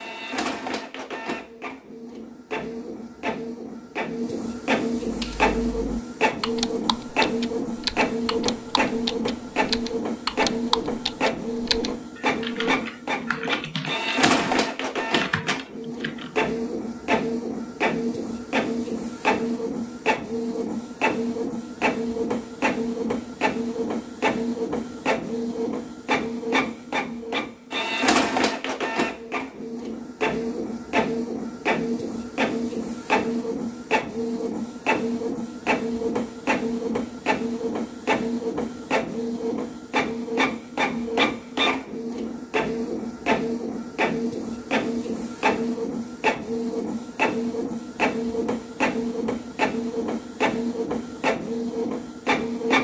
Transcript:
(no speech)